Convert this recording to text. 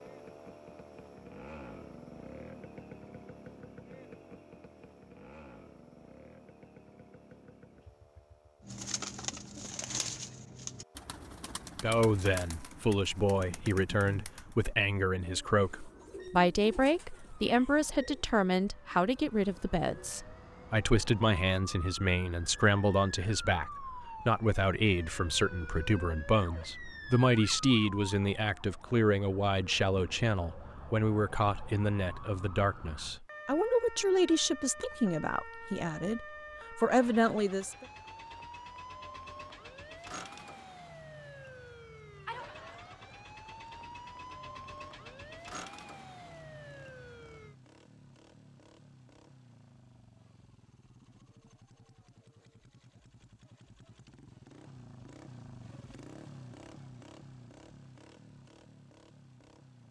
"Go then, foolish boy," he returned, with anger in his croak. By daybreak, the Empress had determined how to get rid of the beds. I twisted my hands in his mane and scrambled onto his back, not without aid from certain protuberant bones. The mighty steed was in the act of clearing a wide, shallow channel when we were caught in the net of the darkness. "I wonder what your ladyship is thinking about," he added, "for evidently this..."